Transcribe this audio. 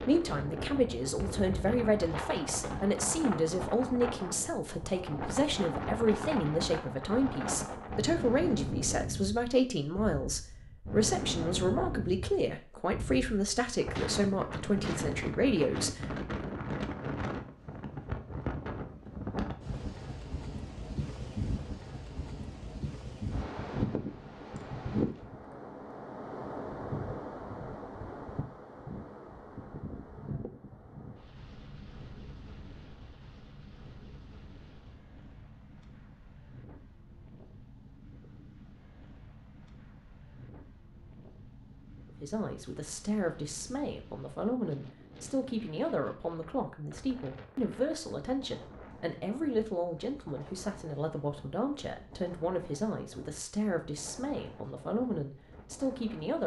Meantime, the cabbages all turned very red in the face, and it seemed as if Old Nick himself had taken possession of everything in the shape of a timepiece. The total range of these sets was about 18 miles. Reception was remarkably clear, quite free from the static that so marked the 20th century radios. His eyes with a stare of dismay upon the phenomenon, still keeping the other upon the clock and the steeple. Universal attention, and every little old gentleman who sat in a leather-bottomed armchair turned one of his eyes with a stare of dismay upon the phenomenon, still keeping the other